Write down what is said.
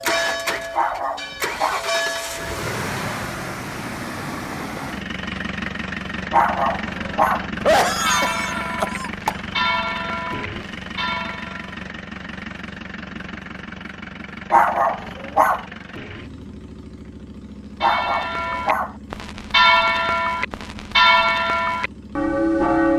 (no speech)